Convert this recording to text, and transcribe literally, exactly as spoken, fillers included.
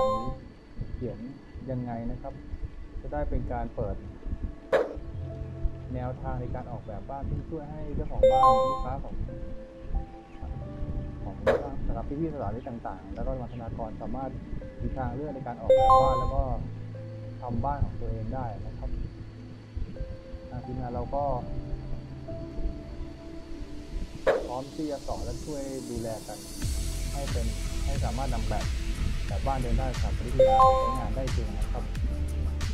เขียนยังไงนะครับจะได้เป็นการเปิดแนวทางในการออกแบบบ้านที่ช่วยให้เจ้าของบ้านลูกค้าของของสถานที่สถานที่ต่างๆแล้วก็วัฒนากรสามารถมีทางเลือกในการออกแบบบ้านแล้วก็ทำบ้านของตัวเองได้นะครับทีมงานเราก็พร้อมที่จะสอนและช่วยดูแลกันให้เป็นให้สามารถนำแบบแบบบ้านเดินได้ครับวิธีการใช้งานได้จริงนะครับ